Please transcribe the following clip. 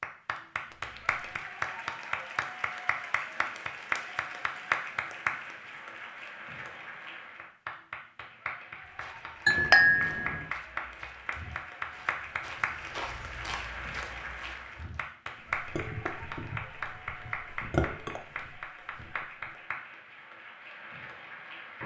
(no speech)